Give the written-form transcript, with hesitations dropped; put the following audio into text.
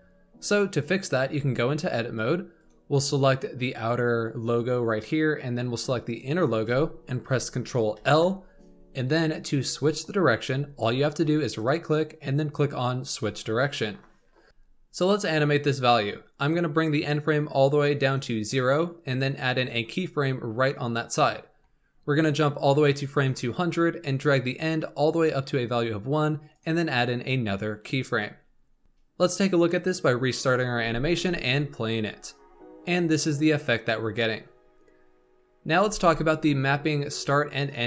So to fix that, you can go into edit mode. We'll select the outer logo right here, and then we'll select the inner logo and press Ctrl L. And then to switch the direction, all you have to do is right click and then click on switch direction. So let's animate this value. I'm going to bring the end frame all the way down to 0 and then add in a keyframe right on that side. We're going to jump all the way to frame 200 and drag the end all the way up to a value of 1 and then add in another keyframe. Let's take a look at this by restarting our animation and playing it. And this is the effect that we're getting. Now let's talk about the mapping start and end